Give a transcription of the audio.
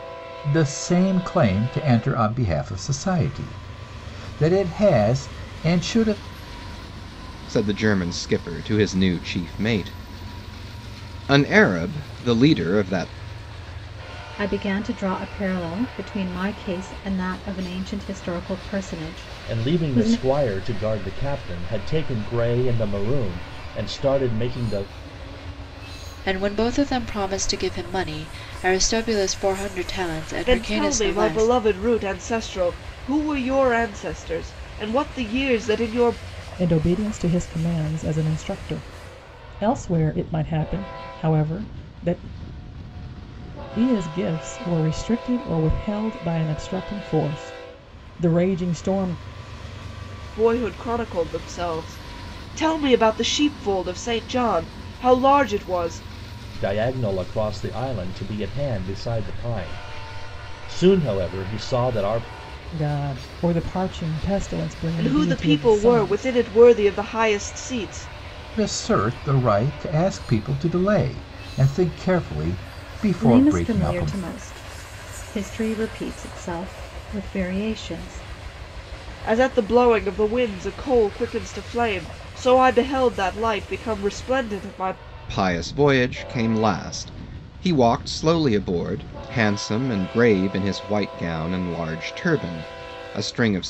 the same claim to enter on behalf of society, that it has and should have," said the German skipper to his new chief mate. An Arab, the leader of that... I began to draw a parallel between my case and that of an ancient historical personage. And leaving the squire to guard the captain, had taken Gray and the Maroon, and started making the... And when both of them promised to give him money, Aristobulus 400 talents, and Hyrcanus the less... Then tell me, my beloved root ancestral, who were your ancestors, and what the years that in your... And obedience to his commands as an instructor. Elsewhere it might happen, however, that Ea's gifts were restricted or withheld by an obstructing force. The raging storm... Boyhood chronicled themselves. Tell me about the sheepfold of St. John, how large it was. Diagonal across the island to be at hand beside the pine. Soon, however, he saw that our... God, or the parching pestilence bringing... And who the people were within it worthy of the highest seats. Assert the right to ask people to delay, and think carefully before breaking up. To most. History repeats itself with variations. As at the blowing of the winds a coal quickens to flame, so I beheld that light become resplendent at my... Pious voyage came last. He walked slowly aboard, handsome and grave in his white gown and large turban. A string of